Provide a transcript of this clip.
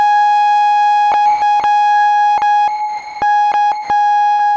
(no speech)